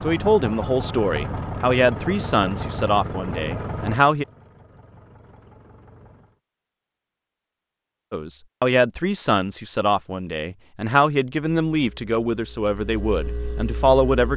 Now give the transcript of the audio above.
So he told him the whole story, how he had 3 sons who set off one day, and how he had 3 sons who set off one day, and how he had given them leave to go whithersoever they would, and to follow whatever